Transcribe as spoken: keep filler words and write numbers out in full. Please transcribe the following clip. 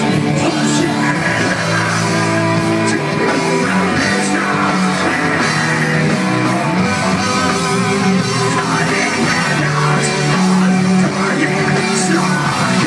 (no speech)